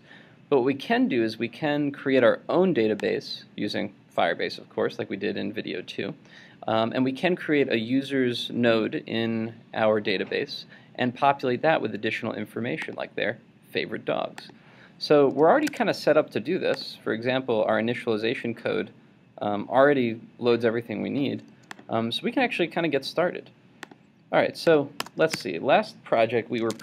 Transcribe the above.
But what we can do is we can create our own database using Firebase, of course, like we did in video 2. And we can create a user's node in our database and populate that with additional information like their favorite dogs. So we're already kind of set up to do this. For example, our initialization code already loads everything we need. So we can actually kind of get started. Alright, so let's see. Last project we were